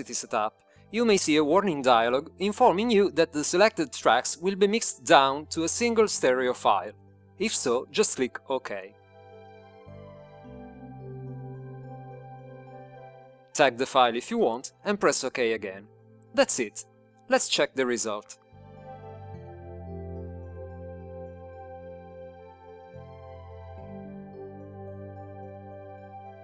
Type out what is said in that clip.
setup, you may see a warning dialog informing you that the selected tracks will be mixed down to a single stereo file. If so, just click OK. Tag the file if you want and press OK again. That's it. Let's check the result.